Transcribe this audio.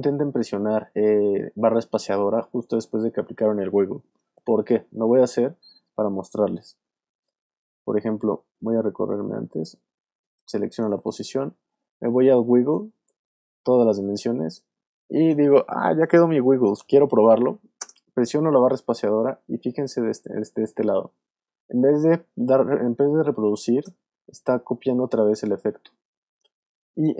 Intenten presionar barra espaciadora justo después de que aplicaron el wiggle. ¿Por qué? Lo voy a hacer para mostrarles. Por ejemplo, voy a recorrerme antes, selecciono la posición, me voy al wiggle, todas las dimensiones, y digo, ya quedó mi wiggle, quiero probarlo. Presiono la barra espaciadora y fíjense de este lado. En vez de reproducir, está copiando otra vez el efecto. Y